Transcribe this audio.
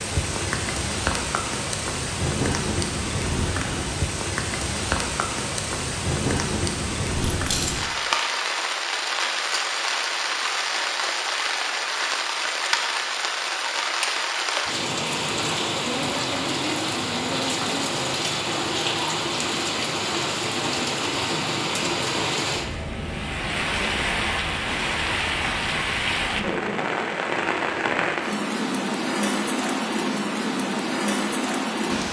(no speech)